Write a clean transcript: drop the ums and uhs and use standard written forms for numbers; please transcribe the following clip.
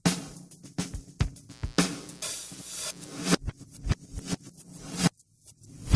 (no speech)